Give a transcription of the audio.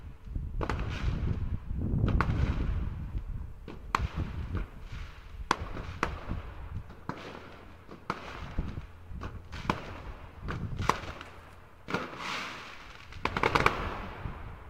(no speech)